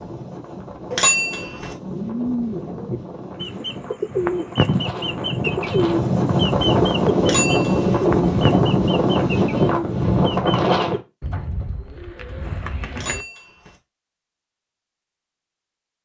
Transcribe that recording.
(no speech)